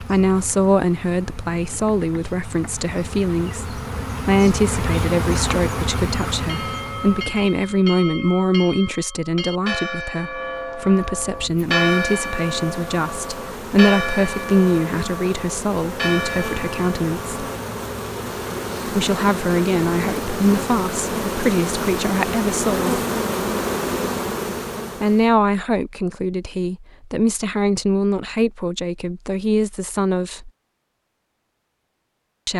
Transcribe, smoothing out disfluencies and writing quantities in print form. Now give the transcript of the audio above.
I now saw and heard the play solely with reference to her feelings. I anticipated every stroke which could touch her, and became every moment more and more interested and delighted with her, from the perception that my anticipations were just, and that I perfectly knew how to read her soul and interpret her countenance. We shall have her again, I hope, in the farce, the prettiest creature I ever saw. And now I hope, concluded he, that Mr. Harrington will not hate poor Jacob, though he is the son of...